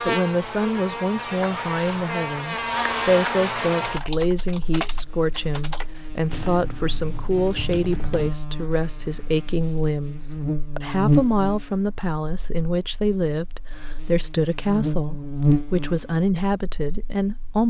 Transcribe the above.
But when the sun was once more high in the heavens, Ferko felt the blazing heat scorch him, and sought for some cool, shady place to rest his aching limbs. But half a mile from the palace in which they lived there stood a castle, which was uninhabited and almost empty.